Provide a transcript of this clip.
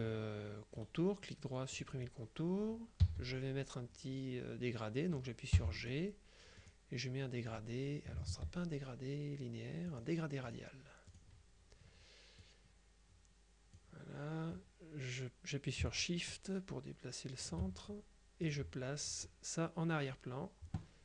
contour, clic droit, supprimer le contour. Je vais mettre un petit dégradé, donc j'appuie sur G et je mets un dégradé. Alors ce ne sera pas un dégradé linéaire, un dégradé radial. Voilà, j'appuie sur Shift pour déplacer le centre et je place ça en arrière-plan.